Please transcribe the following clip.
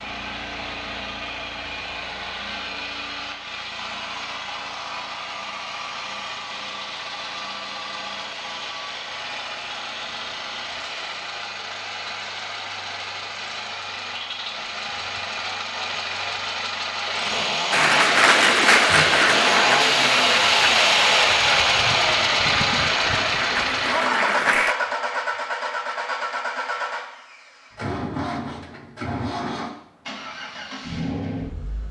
(no speech)